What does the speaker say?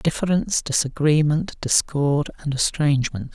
difference, disagreement, discord, and estrangement.